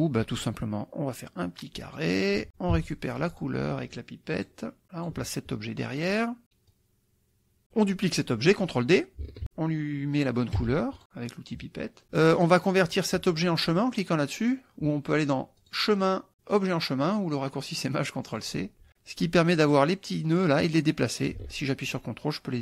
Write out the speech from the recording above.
bah tout simplement, on va faire un petit carré, on récupère la couleur avec la pipette, là on place cet objet derrière, on duplique cet objet, CTRL D, on lui met la bonne couleur avec l'outil pipette. On va convertir cet objet en chemin en cliquant là-dessus, où on peut aller dans chemin, objet en chemin, ou le raccourci c'est Maj CTRL C, ce qui permet d'avoir les petits nœuds là et de les déplacer. Si j'appuie sur CTRL, je peux les